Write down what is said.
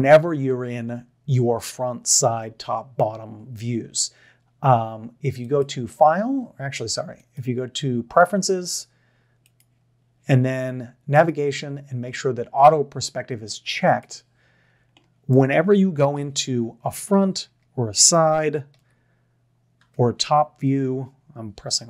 Whenever you're in your front, side, top, bottom views, if you go to File, if you go to Preferences, and then Navigation, and make sure that Auto Perspective is checked, whenever you go into a front or a side or a top view, I'm pressing